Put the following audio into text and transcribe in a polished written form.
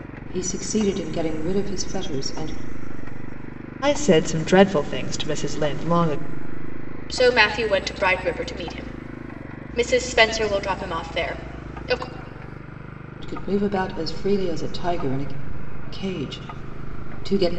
He succeeded in getting rid of his fetters and... I said some dreadful things to Mrs. Lynde long ago. So Matthew went to Bright River to meet him. Mrs. Spencer will drop him off there. Okay. It could move about as freely as a tiger in a cage. To get